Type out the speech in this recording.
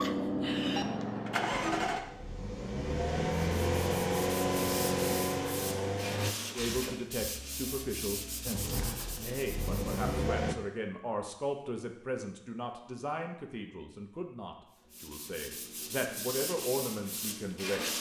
Able to detect superficial sensors. Nay, but perhaps rats are again. Our sculptors at present do not design cathedrals, and could not, you will say, that whatever ornaments we can direct